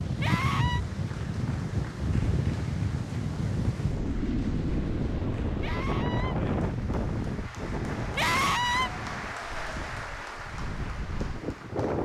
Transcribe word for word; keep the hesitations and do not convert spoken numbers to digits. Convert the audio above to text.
(no speech)